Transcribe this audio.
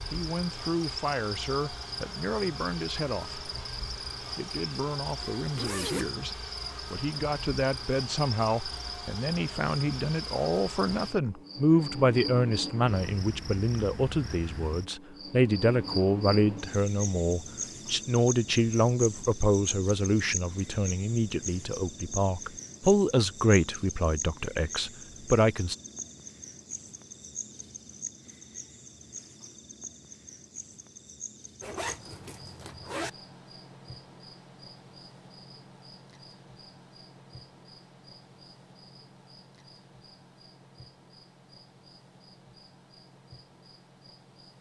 He went through fire, sir, that nearly burned his head off. It did burn off the rims of his ears, but he got to that bed somehow, and then he found he'd done it all for nothing. Moved by the earnest manner in which Belinda uttered these words, Lady Delacour rallied her no more, nor did she longer oppose her resolution of returning immediately to Oakley Park. "Pull as great," replied Dr. X, "but I can..."